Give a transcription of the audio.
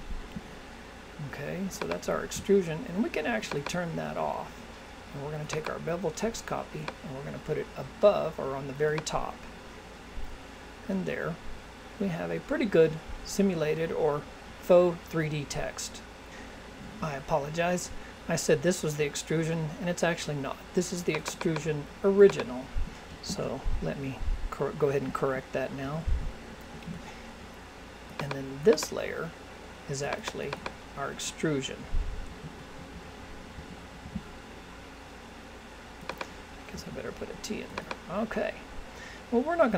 Okay, so that's our extrusion, and we can actually turn that off. And we're going to take our bevel text copy and we're going to put it above or on the very top. And there we have a pretty good simulated or faux 3D text. I apologize. I said this was the extrusion, and it's actually not. This is the extrusion original. So let me go ahead and correct that now. And then this layer is actually our extrusion. I guess I better put a T in there. Okay. Well, we're not going